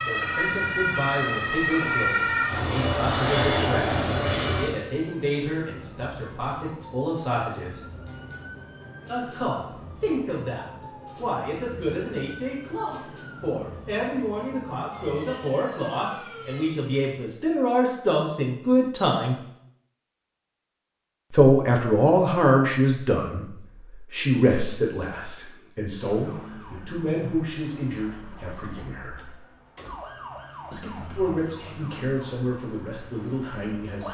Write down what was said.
Princess Goodbye with a big clothes. She busts into the dress. It has invaded her and stuffs her pockets full of sausages. Tom, think of that. Why, it's as good as an 8-day clock. For every morning the cock crows at 4 o'clock, and we shall be able to stir our stumps in good time. So, after all the hard she has done, she rests at last, and so the 2 men whom she has injured have forgiven her. Let's get the poor wretch taken care of somewhere for the rest of the little time he has